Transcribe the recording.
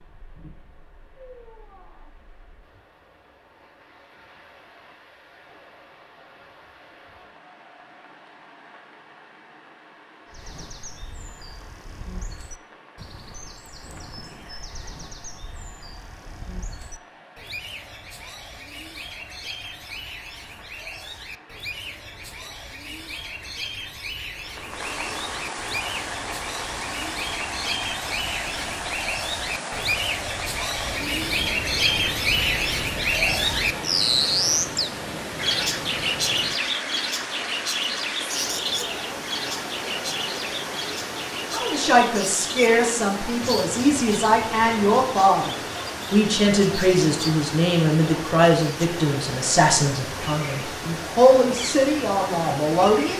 I could scare some people as easy as I can your father. We chanted praises to his name amid the cries of victims and assassins of Conway. Holy City on the Melodian